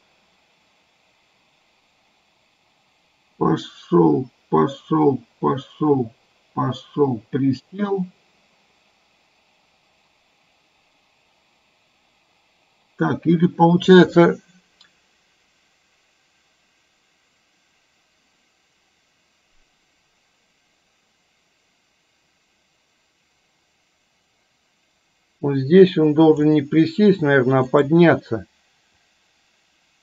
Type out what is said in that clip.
Пошел, присел. Так, или получается вот здесь он должен не присесть, наверное, а подняться.